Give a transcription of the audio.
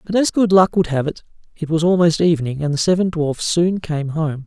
But as good luck would have it, it was almost evening, and the 7 dwarfs soon came home.